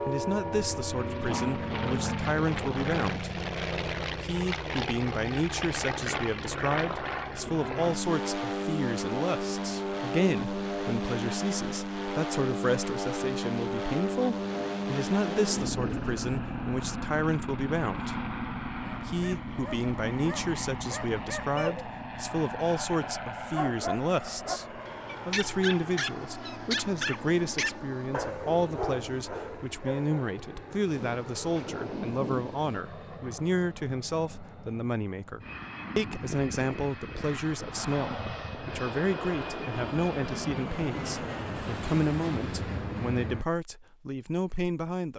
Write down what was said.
And is not this the sort of prison in which the tyrant will be bound? He, who being by nature such as we have described, is full of all sorts of fears and lusts. Again, when pleasure ceases, that sort of rest or cessation will be painful? And is not this the sort of prison in which the tyrant will be bound? He, who being by nature such as we have described, is full of all sorts of fears and lusts. Of the three individuals, which has the greatest experience of all the pleasures which we enumerated? Clearly that of the soldier and lover of honor, who is nearer to himself than the money-maker. Take as an example the pleasures of smell, which are very great and have no antecedent pains. They come in a moment, and when they depart, leave no pain behind them.